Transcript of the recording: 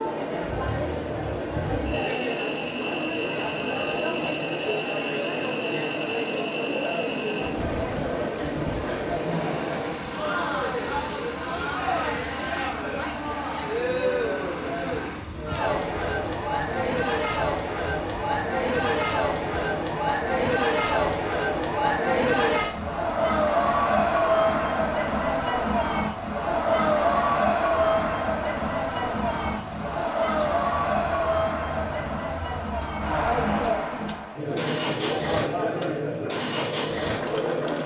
(no speech)